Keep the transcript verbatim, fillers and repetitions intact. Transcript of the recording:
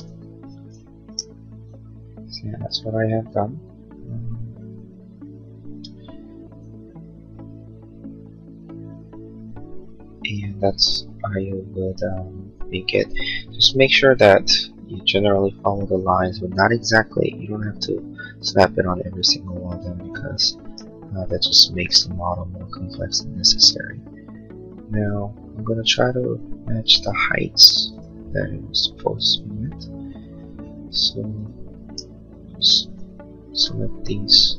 So yeah, that's what I have done. And that's how you would um, make it. Just make sure that you generally follow the lines, but not exactly. You don't have to snap it on every single one of them, because uh, that just makes the model more complex than necessary. Now I'm going to try to match the heights that it was supposed to be at. So just select these